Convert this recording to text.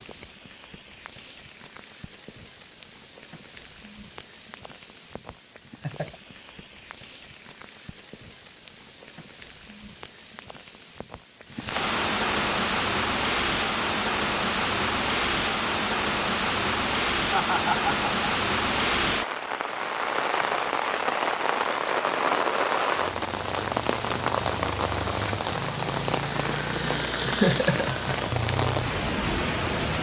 (no speech)